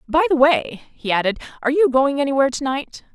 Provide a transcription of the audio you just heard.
By the way, he added, are you going anywhere tonight?